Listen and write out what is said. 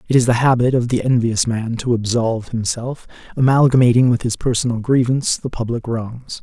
It is the habit of the envious man to absolve himself, amalgamating with his personal grievance the public wrongs.